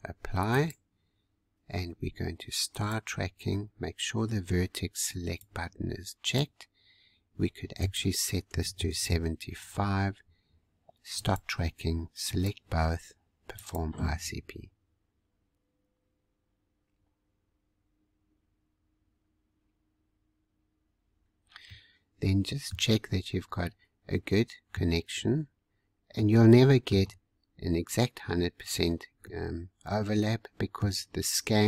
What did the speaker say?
apply, and we're going to start tracking. Make sure the vertex select button is checked. We could actually set this to 75, stop tracking, select both, perform ICP. Then just check that you've got a good connection, and you'll never get an exact 100% overlap because the scan